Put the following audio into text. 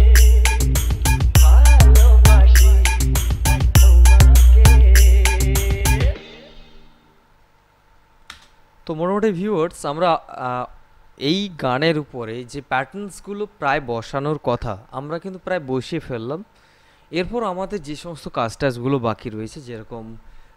তো মোটামুটি ভিউয়ার্স আমরা এই গানের উপরে যে প্যাটার্নসগুলো প্রায় বসানোর কথা আমরা কিন্তু প্রায় বসিয়ে ফেললাম। এরপর আমাদের যে সমস্ত কাজটাজগুলো বাকি রয়েছে, যেরকম